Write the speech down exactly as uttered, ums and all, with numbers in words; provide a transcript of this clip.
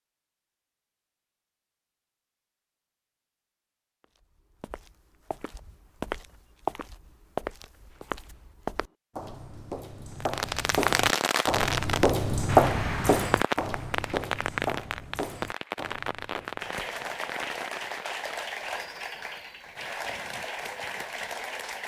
(no speech)